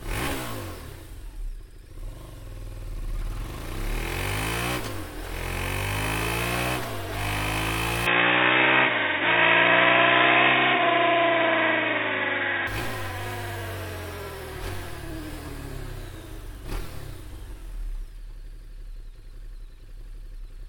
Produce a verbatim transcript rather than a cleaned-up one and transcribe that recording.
(no speech)